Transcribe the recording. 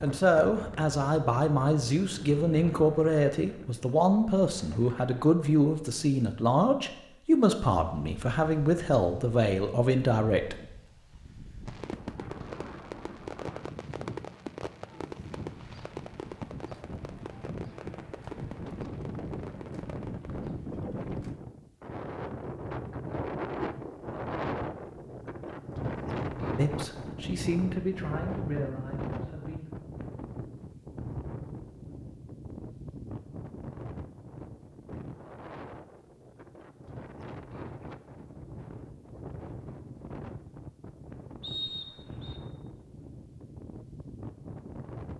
And so, as I by my Zeus-given incorporeity was the one person who had a good view of the scene at large, you must pardon me for having withheld the veil of indirect. She seemed to be trying to realize what had been.